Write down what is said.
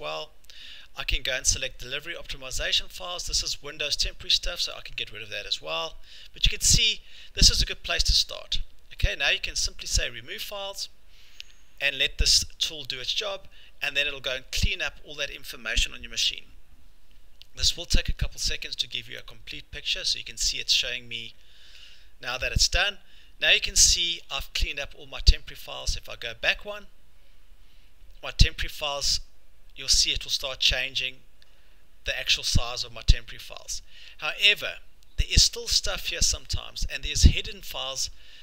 well. I can go and select delivery optimization files. This is Windows temporary stuff, so I can get rid of that as well. But you can see this is a good place to start. Okay, now you can simply say remove files and let this tool do its job, and then it'll go and clean up all that information on your machine. This will take a couple seconds to give you a complete picture, so you can see it's showing me now that it's done. Now you can see I've cleaned up all my temporary files. If I go back one, my temporary files, you'll see it will start changing the actual size of my temporary files. However, there is still stuff here sometimes, and there's hidden files